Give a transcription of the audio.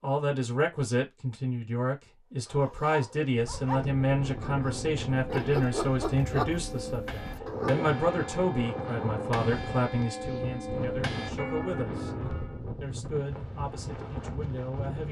"All that is requisite," continued Yorick, "is to apprise Didius and let him manage a conversation after dinner so as to introduce the subject." "Then my brother Toby," cried my father, clapping his two hands together, "shall go with us." There stood, opposite each window, a heavy